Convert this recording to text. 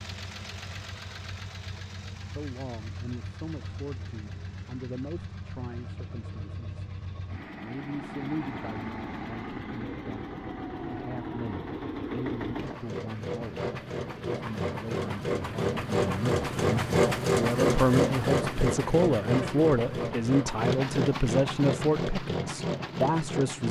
So long and with so much fortitude under the most trying circumstances. Maybe saluted by you on keeping it down a half minute, maybe to one Whoever permanently holds Pensacola in Florida is entitled to the possession of Fort Pickens. Wastrous